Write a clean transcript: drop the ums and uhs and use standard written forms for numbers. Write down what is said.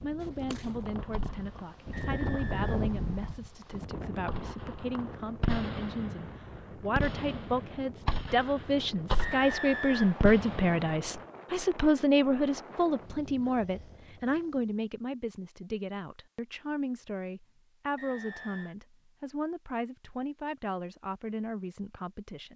My little band tumbled in towards 10 o'clock, excitedly babbling a mess of statistics about reciprocating compound engines and watertight bulkheads, devilfish and skyscrapers and birds of paradise. I suppose the neighborhood is full of plenty more of it, and I'm going to make it my business to dig it out. Their charming story, Averil's Atonement, has won the prize of $25 offered in our recent competition.